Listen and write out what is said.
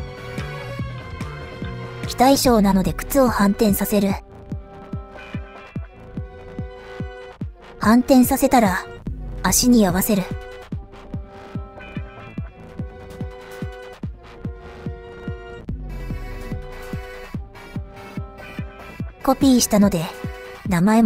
非対称なので靴を反転させる。反転させたら、足に合わせる。コピーしたので、名前も